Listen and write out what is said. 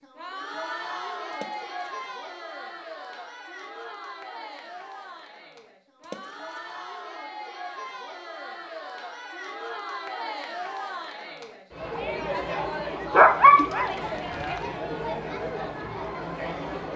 (no speech)